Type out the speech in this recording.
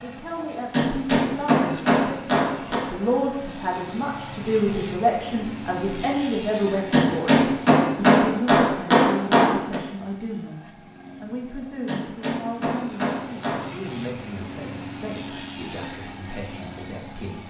Tell me about the Lord had as much to do with his election as with any that ever went before it. I do know. And we presume that our you're making the same mistake with that confession of the dead king.